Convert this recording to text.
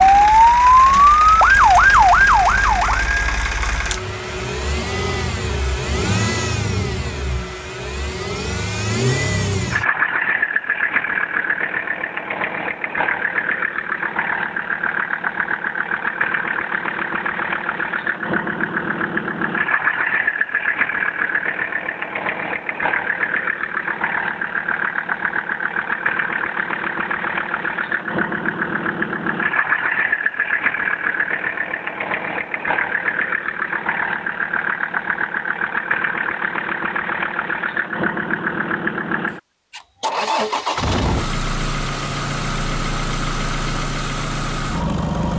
(no speech)